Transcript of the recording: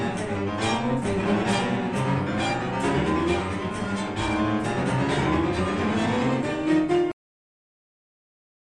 (no speech)